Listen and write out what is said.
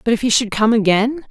But if he should come again,